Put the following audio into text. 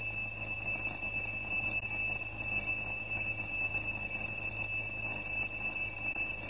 (no speech)